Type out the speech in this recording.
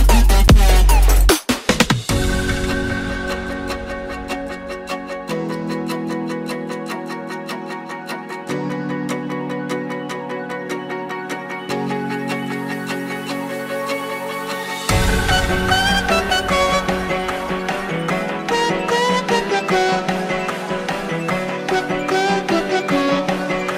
(no speech)